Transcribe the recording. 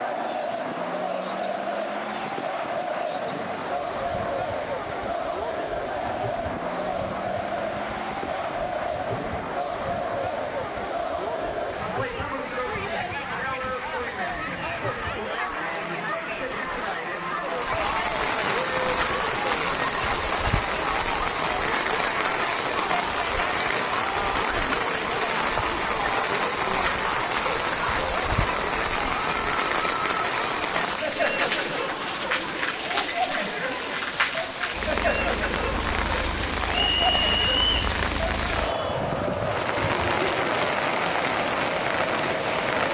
(no speech)